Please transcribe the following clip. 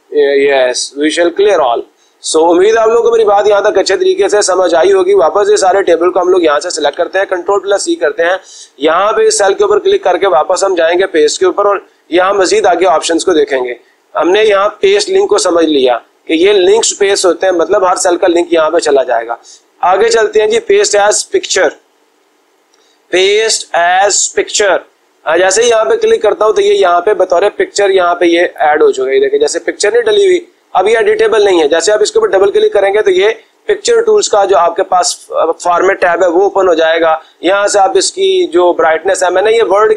Yes, we shall clear all. सो उम्मीद आप लोगों को मेरी बात यहाँ तक अच्छे तरीके से समझ आई होगी। वापस ये सारे टेबल को हम लोग यहाँ से सिलेक्ट करते हैं, Ctrl+C करते हैं, यहाँ पे सेल के ऊपर क्लिक करके वापस हम जाएंगे पेस्ट के ऊपर और यहाँ मजीद आगे ऑप्शंस को देखेंगे। हमने यहाँ पेस्ट लिंक को समझ लिया कि ये लिंक्स पेस्ट होते हैं, मतलब हर सेल का लिंक यहाँ पे चला जाएगा। आगे चलते हैं जी, paste as picture. Paste as picture, जैसे यहाँ पे क्लिक करता हूँ तो ये यहाँ पे बतौर पिक्चर यहाँ पे ये ऐड हो चुका है। देखिए जैसे पिक्चर नहीं डली हुई, अब ये एडिटेबल नहीं है। जैसे आप इसके ऊपर डबल क्लिक करेंगे तो ये पिक्चर टूल्स का जो आपके पास फॉर्मेट टैब है वो ओपन हो जाएगा। यहाँ से आप इसकी जो ब्राइटनेस है, मैंने ये वर्ड